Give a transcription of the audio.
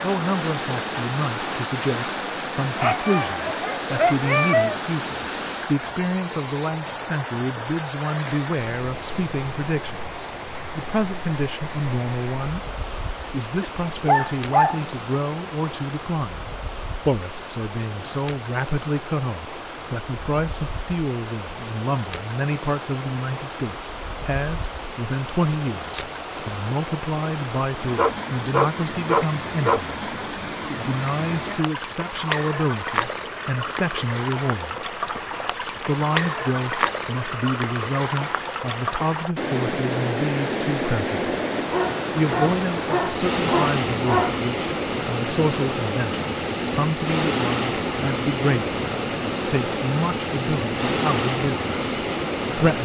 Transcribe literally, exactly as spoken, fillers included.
There are a number of facts enough to suggest some conclusions as to the immediate future. The experience of the last century bids one beware of sweeping predictions. The present condition a normal one? Is this prosperity likely to grow or to decline? Forests are being so rapidly cut off that the price of fuel wood and lumber in many parts of the United States has, within twenty years, been multiplied by three, and democracy becomes envious. It denies to exceptional ability an exceptional reward. The line of growth must be the resultant of the positive forces in these two principles: the avoidance of certain kinds of life which, by social convention, come to be regarded as degrading, takes much ability out of business, threatens